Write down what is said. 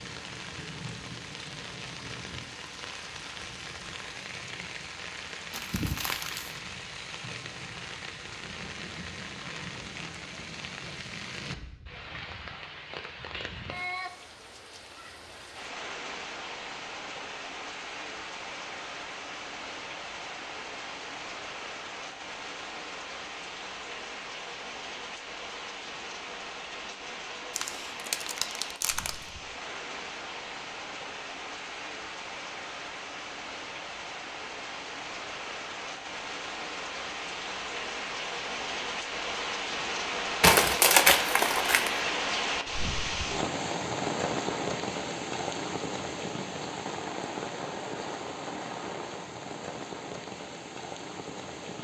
(no speech)